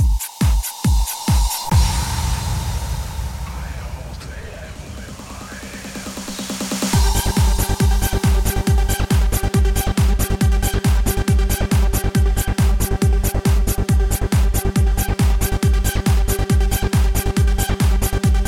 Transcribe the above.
(no speech)